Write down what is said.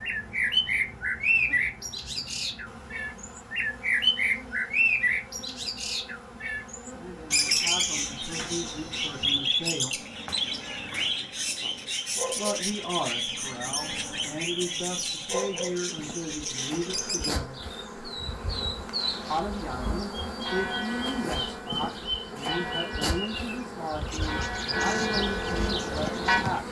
But he are at the corral, and it is best to stay here until we can leave it together. Out of the island, if you leave that spot and cut down into this marking, I will understand what you have.